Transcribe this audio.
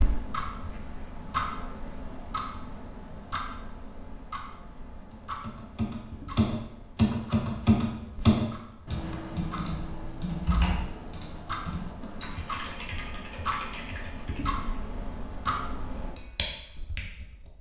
(no speech)